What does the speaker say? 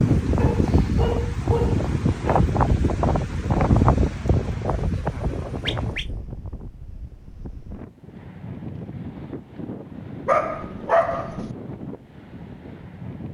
(no speech)